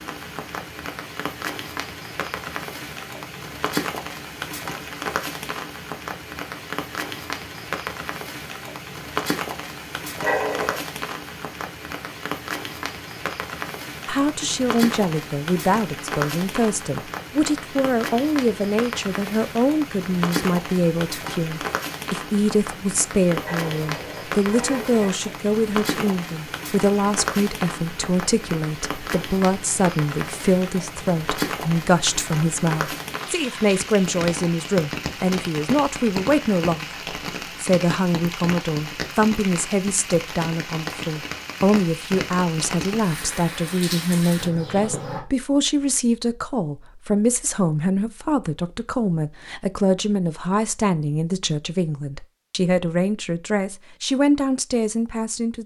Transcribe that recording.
How to shield Angelica without exposing Thurston? Would it were only of a nature that her own good news might be able to cure. If Edith would spare Ariel, the little girl should go with her to England. With a last great effort to articulate, the blood suddenly filled his throat and gushed from his mouth. "See if Mace Grimshaw is in his room, and if he is not, we will wait no longer," said the hungry Commodore, thumping his heavy stick down upon the floor. Only a few hours had elapsed after reading her note and address before she received a call from Mrs. Home and her father, Dr. Coleman, a clergyman of high standing in the Church of England. She had arranged her dress, she went downstairs and passed into